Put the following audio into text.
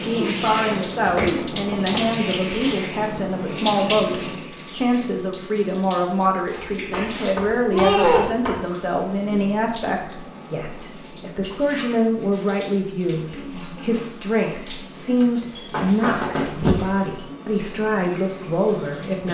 Being far in the south and in the hands of a brutal captain of a small boat, chances of freedom or of moderate treatment had rarely ever presented themselves in any aspect. Yet, if the clergyman were rightly viewed, his strength seemed not the body. The stride looked vulgar, if not